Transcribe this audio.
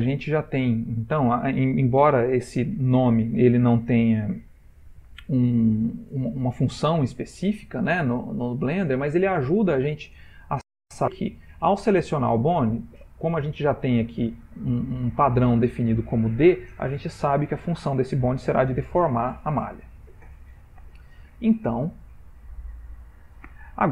A gente já tem, então, embora esse nome ele não tenha uma função específica, né, no Blender, mas ele ajuda a gente a saber que, ao selecionar o Bone, como a gente já tem aqui um padrão definido como D, a gente sabe que a função desse Bone será de deformar a malha. Então,